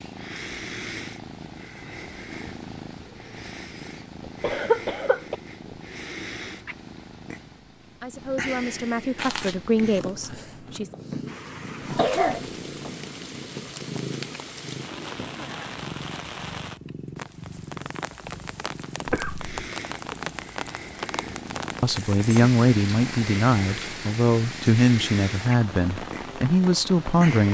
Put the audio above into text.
I suppose you are Mr. Matthew Cuthbert of Green Gables. She's... Possibly the young lady might be denied, although to him she never had been, and he was still pondering